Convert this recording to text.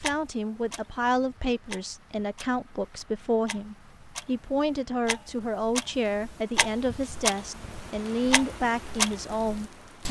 found him with a pile of papers and account books before him. He pointed her to her old chair at the end of his desk and leaned back in his own.